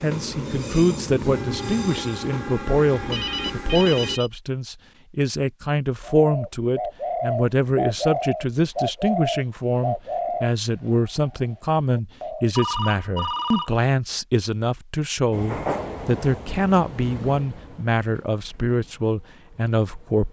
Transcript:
Hence he concludes that what distinguishes incorporeal from corporeal substance is a kind of form to it, and whatever is subject to this distinguishing form, as it were something common, is its matter. One glance is enough to show that there cannot be one matter of spiritual and of corporeal